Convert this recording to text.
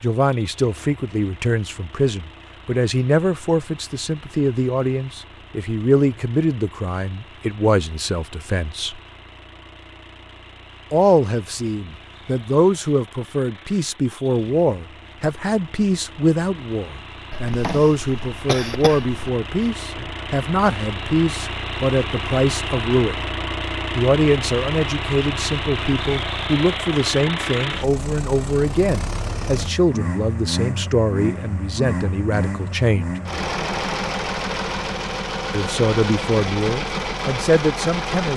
Giovanni still frequently returns from prison, but as he never forfeits the sympathy of the audience, if he really committed the crime, it was in self-defense. All have seen that those who have preferred peace before war have had peace without war, and that those who preferred war before peace have not had peace, but at the price of ruin. The audience are uneducated, simple people who look for the same thing over and over again, as children love the same story and resent any radical change. Il Sordo before Meals had said that some chemists